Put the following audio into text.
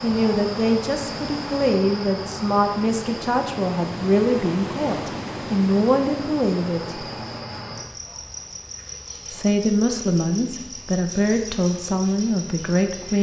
He knew that they just couldn't believe that smart Mr. Totoro had really been caught, and no one did believe it. Say the Muslimans that a bird told someone of the great queen